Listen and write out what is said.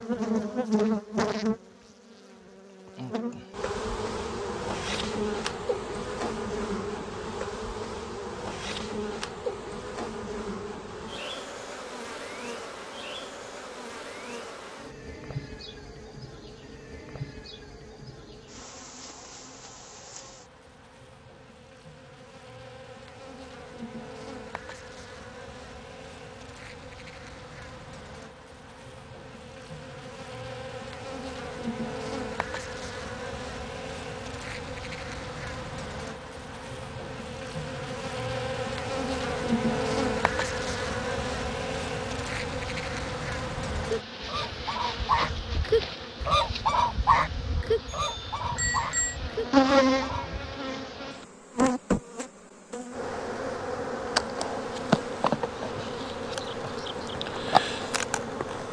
(no speech)